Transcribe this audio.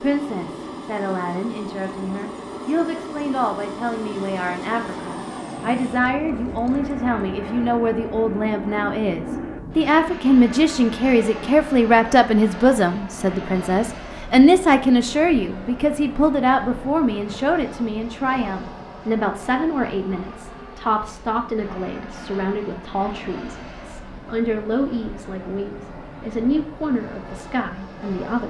"Princess," said Aladdin, interrupting her, "you have explained all by telling me we are in Africa. I desire you only to tell me if you know where the old lamp now is." "The African magician carries it carefully wrapped up in his bosom," said the princess, "and this I can assure you, because he pulled it out before me and showed it to me in triumph." In about 7 or 8 minutes, Top stopped in a glade surrounded with tall trees, under low eaves like wings. As a new corner of the sky, on the other